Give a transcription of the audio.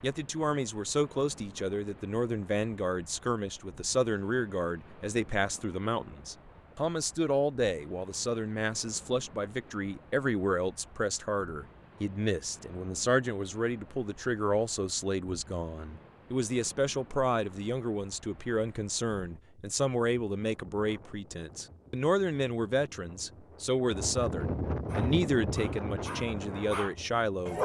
Yet the two armies were so close to each other that the northern vanguard skirmished with the southern rearguard as they passed through the mountains. Hama stood all day while the southern masses, flushed by victory everywhere else, pressed harder. He'd missed, and when the sergeant was ready to pull the trigger also, Slade was gone. It was the especial pride of the younger ones to appear unconcerned, and some were able to make a brave pretense. The northern men were veterans, so were the southern, and neither had taken much change of the other at Shiloh,